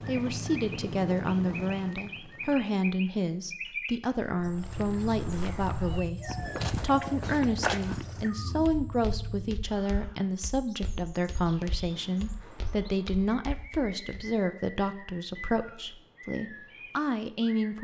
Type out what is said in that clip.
They were seated together on the veranda, her hand in his, the other arm thrown lightly about her waist, talking earnestly and so engrossed with each other and the subject of their conversation that they did not at first observe the doctor's approach. I, aiming for